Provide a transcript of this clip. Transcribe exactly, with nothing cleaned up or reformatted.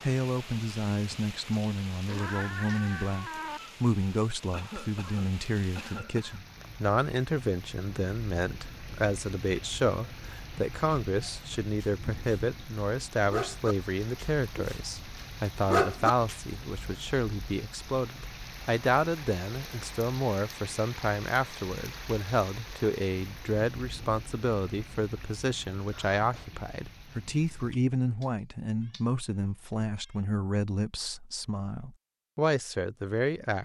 Hale opened his eyes next morning on the little old woman in black, moving ghost-like through the dim interior to the kitchen. Non-intervention then meant, as the debates show, that Congress should neither prohibit nor establish slavery in the territories. I thought it a fallacy which would surely be exploded. I doubted then, and still more for some time afterward, when held to a dread responsibility for the position which I occupied. Her teeth were even and white, and most of them flashed when her red lips smiled. Why, sir, the very act